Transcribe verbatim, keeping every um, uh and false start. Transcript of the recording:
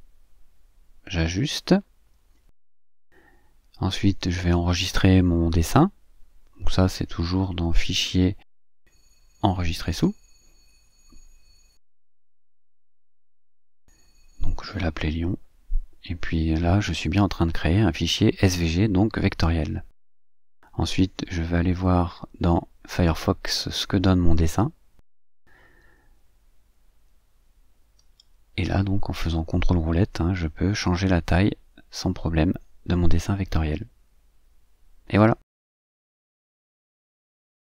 j'ajuste. Ensuite, je vais enregistrer mon dessin. Donc ça, c'est toujours dans Fichier, Enregistrer sous. Donc je vais l'appeler Lion. Et puis là, je suis bien en train de créer un fichier S V G, donc vectoriel. Ensuite, je vais aller voir dans Firefox ce que donne mon dessin. Et là, donc, en faisant contrôle roulette, hein, je peux changer la taille sans problème de mon dessin vectoriel. Et voilà.